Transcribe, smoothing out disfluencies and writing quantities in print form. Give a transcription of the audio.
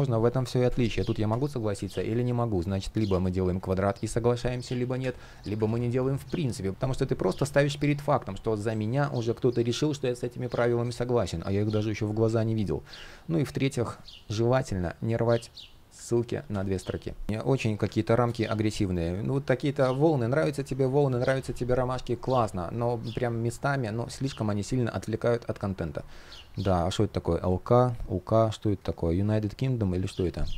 В этом все и отличие. Тут я могу согласиться или не могу. Значит, либо мы делаем квадрат и соглашаемся, либо нет, либо мы не делаем в принципе. Потому что ты просто ставишь перед фактом, что за меня уже кто-то решил, что я с этими правилами согласен, а я их даже еще в глаза не видел. Ну и в-третьих, желательно не рвать ссылки на 2 строки. Мне очень какие-то рамки агрессивные. Ну, вот такие-то волны. Нравятся тебе волны, нравятся тебе ромашки, классно. Но прям местами, но слишком они сильно отвлекают от контента. Да, а что это такое? ЛК, УК, что это такое? United Kingdom или что это?